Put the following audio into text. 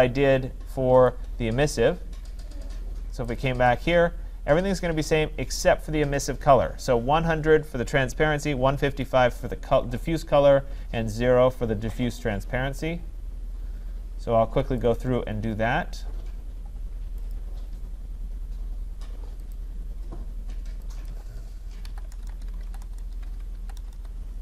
I did for the emissive. So if we came back here, everything's going to be same except for the emissive color. So 100 for the transparency, 155 for the diffuse color, and 0 for the diffuse transparency. So I'll quickly go through and do that.